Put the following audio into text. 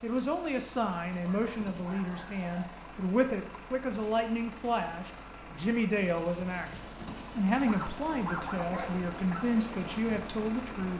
It was only a sign, a motion of the leader's hand, but with it, quick as a lightning flash, Jimmie Dale was in action. And having applied the test, we are convinced that you have told the truth